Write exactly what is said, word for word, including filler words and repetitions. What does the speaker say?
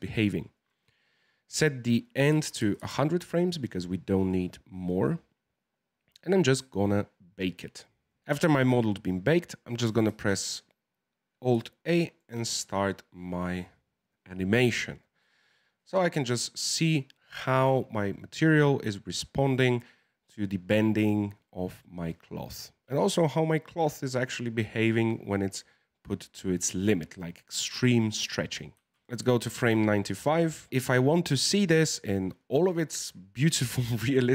behaving. Set the end to one hundred frames because we don't need more. And I'm just gonna bake it. After my model's been baked, I'm just gonna press Alt A and start my animation. So I can just see how my material is responding to the bending of my cloth. And also how my cloth is actually behaving when it's put to its limit, like extreme stretching. Let's go to frame ninety-five. If I want to see this in all of its beautiful realistic